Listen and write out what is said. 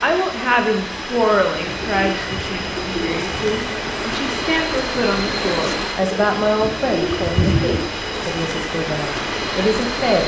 I won't have him quarreling, cried Susan furiously, and she stamped her foot on the floor. As about my old friend Colonel McKee, said Mrs. Gouvernail, it isn't fair